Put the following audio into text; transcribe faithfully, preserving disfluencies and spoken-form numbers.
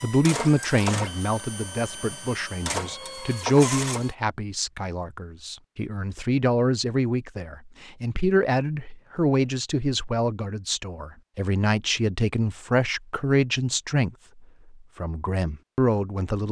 The booty from the train had melted the desperate bushrangers to jovial and happy skylarkers. He earned three dollars every week there, and Peter added her wages to his well-guarded store. Every night she had taken fresh courage and strength from Grim. The road went the little